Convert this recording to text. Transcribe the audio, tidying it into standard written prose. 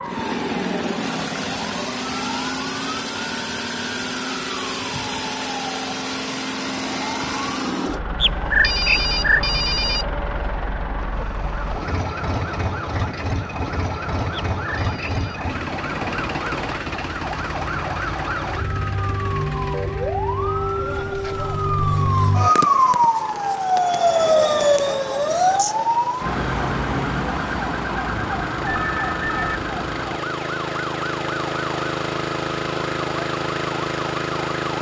(no speech)